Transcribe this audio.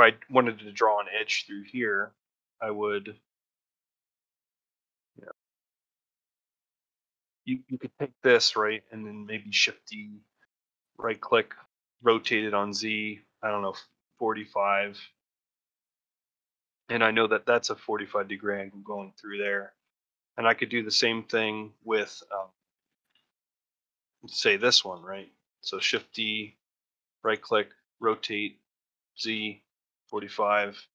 I wanted to draw an edge through here, I would, you could take this, right, and then maybe Shift D, right click, rotate it on Z, I don't know, 45. And I know that that's a 45-degree angle going through there. And I could do the same thing with, say, this one, right? So Shift D, right click, rotate, Z, 45,